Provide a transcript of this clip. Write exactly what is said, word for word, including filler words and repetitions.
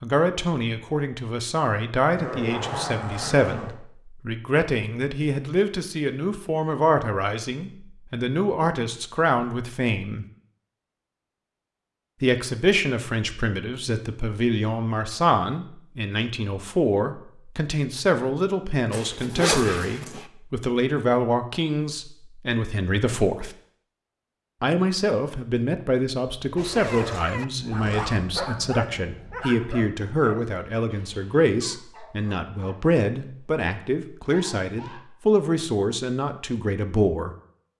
Margaritone, according to Vasari, died at the age of seventy-seven, regretting that he had lived to see a new form of art arising and the new artists crowned with fame. The exhibition of French primitives at the Pavillon Marsan in nineteen oh four contained several little panels contemporary with the later Valois kings and with Henry the Fourth. I myself have been met by this obstacle several times in my attempts at seduction. He appeared to her without elegance or grace, and not well-bred, but active, clear-sighted, full of resource, and not too great a bore.